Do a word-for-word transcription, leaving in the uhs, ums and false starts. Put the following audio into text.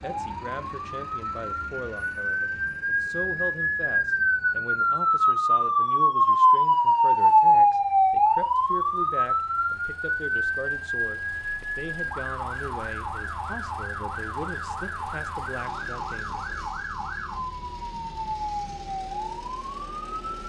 Betsy grabbed her champion by the forelock, however, and so held him fast, and when the officers saw that the mule was restrained from further attacks, they crept fearfully back and picked up their discarded sword. If they had gone on their way, it is possible that they would have slipped past the blacks without danger.